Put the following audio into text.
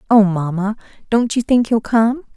"Oh, Mama, don't you think he'll come?"